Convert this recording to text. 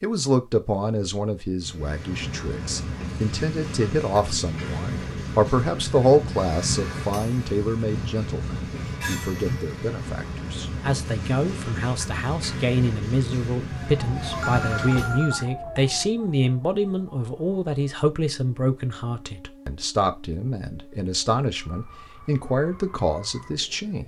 It was looked upon as one of his waggish tricks, intended to hit off someone, or perhaps the whole class of fine tailor-made gentlemen who forget their benefactors. As they go from house to house, gaining a miserable pittance by their weird music, they seem the embodiment of all that is hopeless and broken-hearted. And stopped him, and, in astonishment, inquired the cause of this change.